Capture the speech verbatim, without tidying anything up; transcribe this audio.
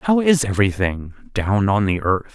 How is everything down on the earth?